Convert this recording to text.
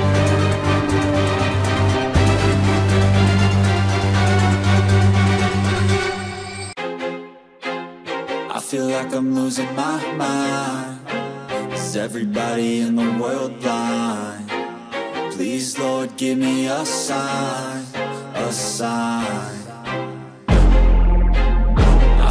I feel like I'm losing my mind. Is everybody in the world blind? Please, Lord, give me a sign, a sign.